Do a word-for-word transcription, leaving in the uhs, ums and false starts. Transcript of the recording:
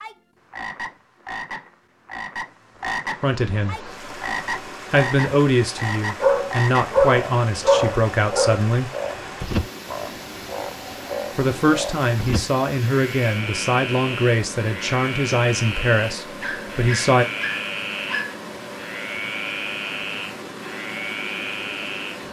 grunted him. I've been odious to you, and not quite honest, she broke out suddenly. For the first time he saw in her again the sidelong grace that had charmed his eyes in Paris, but he saw it